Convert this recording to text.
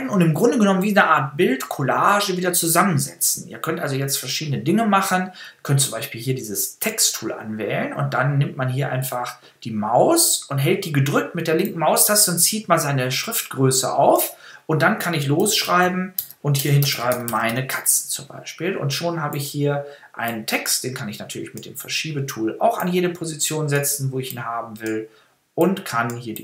und im Grunde genommen wie eine Art Bildcollage wieder zusammensetzen. Ihr könnt also jetzt verschiedene Dinge machen. Ihr könnt zum Beispiel hier dieses Texttool anwählen und dann nimmt man hier einfach die Maus und hält die gedrückt mit der linken Maustaste und zieht mal seine Schriftgröße auf und dann kann ich losschreiben und hier hinschreiben meine Katzen zum Beispiel und schon habe ich hier einen Text, den kann ich natürlich mit dem Verschiebetool auch an jede Position setzen, wo ich ihn haben will und kann hier die